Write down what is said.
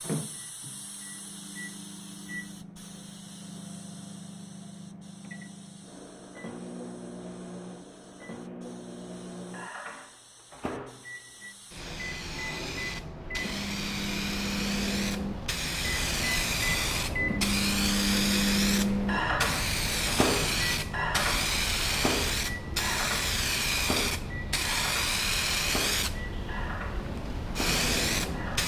(no speech)